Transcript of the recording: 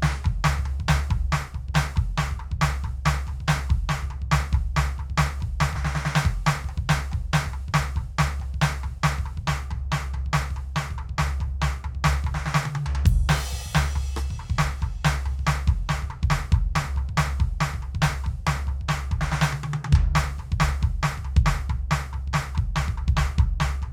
(no speech)